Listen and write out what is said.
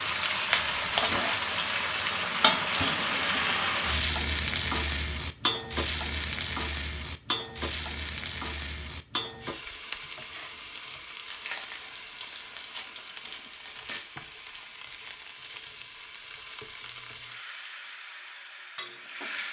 (no speech)